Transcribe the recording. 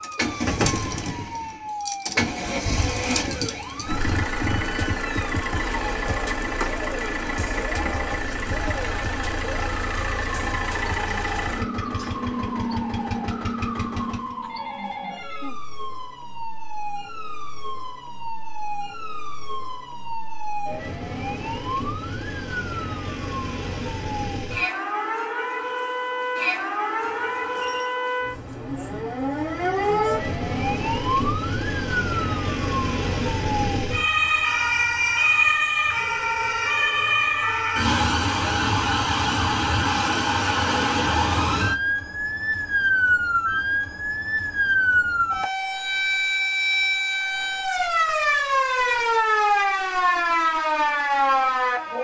(no speech)